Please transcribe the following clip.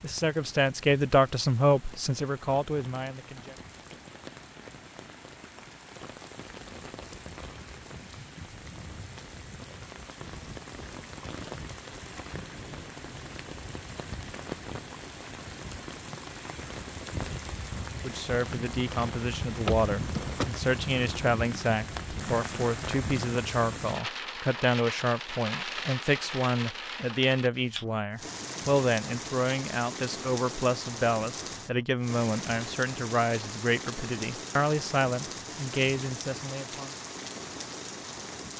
This circumstance gave the doctor some hope, since it recalled to his mind the conjecture. Which served for the decomposition of the water. And searching in his traveling sack, brought forth 2 pieces of charcoal, cut down to a sharp point, and fixed one at the end of each wire. Well then, in throwing out this overplus of ballast, at a given moment I am certain to rise with great rapidity, entirely silent, and gaze incessantly upon it.